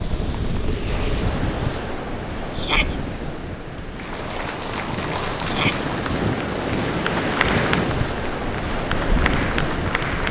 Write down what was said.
Shit! Shit!